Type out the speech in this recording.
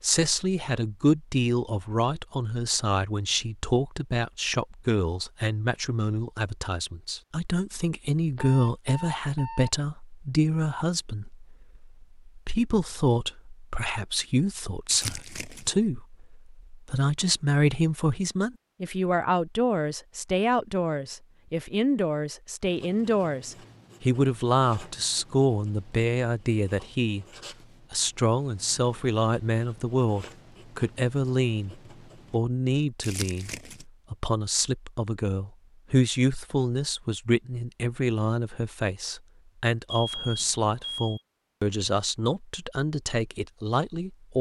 Cecily had a good deal of right on her side when she talked about shop girls and matrimonial advertisements. I don't think any girl ever had a better, dearer husband. People thought, perhaps you thought so, too, that I just married him for his money. If you are outdoors, stay outdoors. If indoors, stay indoors. He would have laughed to scorn the bare idea that he, a strong and self-reliant man of the world, could ever lean, or need to lean, upon a slip of a girl, whose youthfulness was written in every line of her face, and of her slight form. Urges us not to undertake it lightly